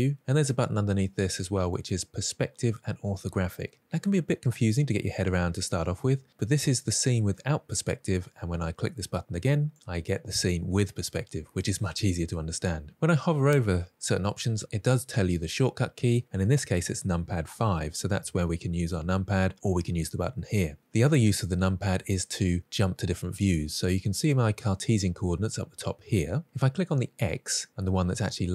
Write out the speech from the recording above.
And there's a button underneath this as well, which is perspective and orthographic. That can be a bit confusing to get your head around to start off with, but this is the scene without perspective, and when I click this button again, I get the scene with perspective, which is much easier to understand. When I hover over certain options, it does tell you the shortcut key, and in this case it's numpad 5, so that's where we can use our numpad, or we can use the button here. The other use of the numpad is to jump to different views. So you can see my Cartesian coordinates up the top here. If I click on the X and the one that's actually